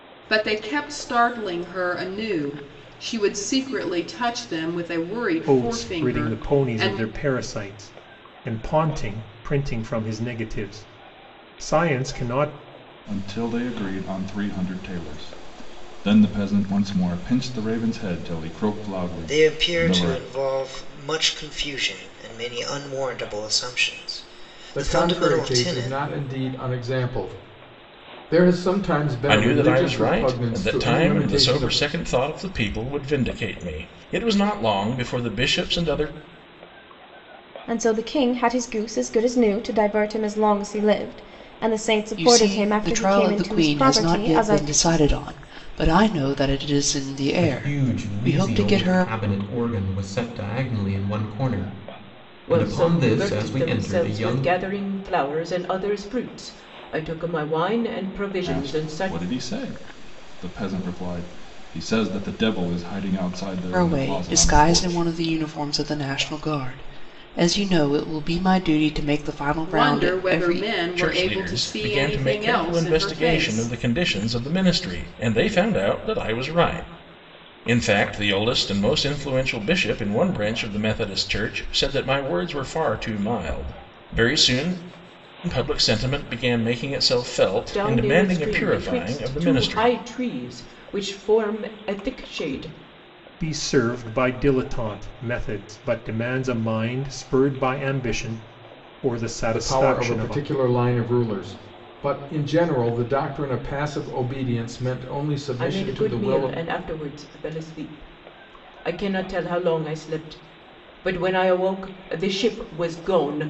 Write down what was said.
But they kept startling her anew. She would secretly touch them with a worried forefinger, ridding the ponies of their parasites, and Ponting printing from his negatives. Science cannot... Until they agreed on 300 tailors. Then the peasant once more pinched the raven's head till he croaked loudly. They appear to involve much confusion and many unwarrantable assumptions. The fundamental case is not indeed unexampled. There has sometimes been I knew that I was right, and that time and the sober second thought of the people would vindicate me. It was not long before the bishops and other... And so the king had his goose as good as new to divert him as long as he lived, and the saints supported him after he came into his property. The trial of the queen has not yet been decided on, but I know that it is in the air. We hope to get her... cabinet organ was set diagonally in one corner. Well, and upon this, as we entered, a young... gathering flowers and others fruits. I took my wine and provisions and such... What did he say? The peasant replied, he says that the devil is hiding outside there in the closet, disguised in one of the uniforms of the National Guard. As you know, it will be my duty to make the final round at every... Church leaders began to make careful investigation of the conditions of the ministry, and they found out that I was right. In fact, the oldest and most influential bishop in one branch of the Methodist Church said that my words were far too mild. Very soon, public sentiment began making itself felt in demanding a purifying of the ministry. High trees, which form a thick shade. Be served by dilettante methods, but demands a mind spurred by ambition or the satisfaction of a particular line of rulers. But in general, the doctrine of passive obedience meant only submission to the will of... and afterwards fell asleep. I cannot tell how long I slept, but when I awoke, the ship was gone.